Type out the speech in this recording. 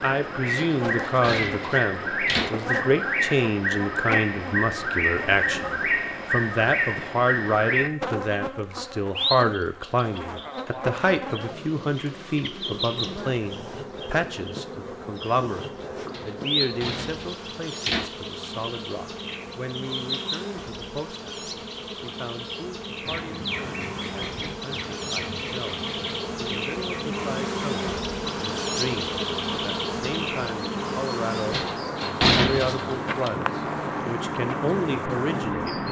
I presume the cause of the cramp was the great change in the kind of muscular action, from that of hard riding to that of still harder climbing. At the height of a few hundred feet above the plain, patches of conglomerate adhered in several places to the solid rock. When we returned to the post house, we found two parties in the middle of the tri-coast, the stream, at the same time the Colorado and periodical floods, which can only originate